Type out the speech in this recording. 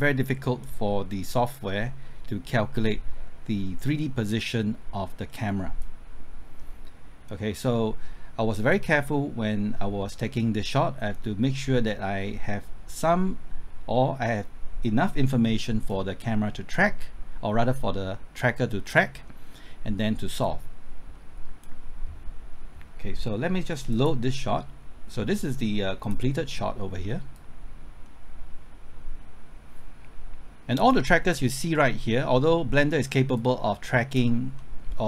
very difficult for the software to calculate the 3D position of the camera. Okay, so I was very careful when I was taking the shot. I have to make sure that I have I have enough information for the camera to track, or rather for the tracker to track, and then to solve. Okay, so let me just load this shot. So this is the completed shot over here. And all the trackers you see right here, although Blender is capable of tracking